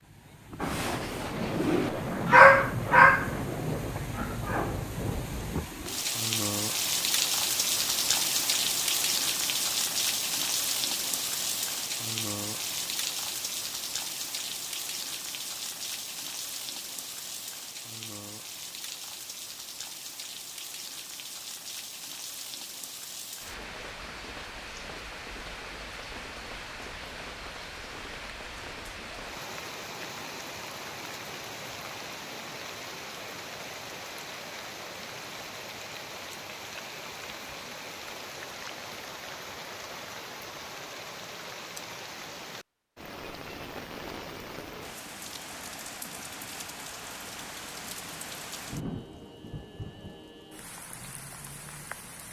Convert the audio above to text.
(no speech)